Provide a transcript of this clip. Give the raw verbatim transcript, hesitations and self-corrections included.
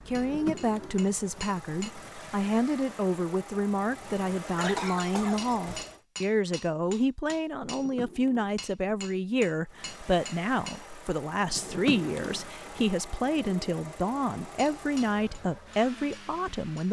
Carrying it back to Missus Packard, I handed it over with the remark that I had found it lying in the hall. Years ago, he played on only a few nights of every year, but now, for the last three years, he has played until dawn every night of every autumn when the